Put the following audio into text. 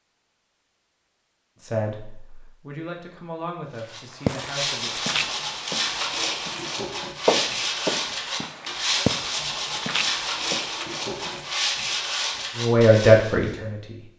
said, "Would you like to come along with us to see the house of the away our debt for eternity?"